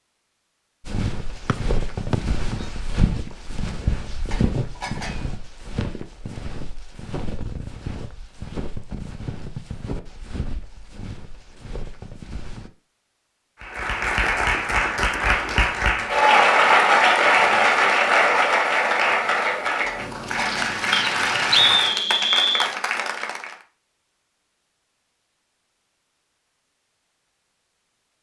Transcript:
(no speech)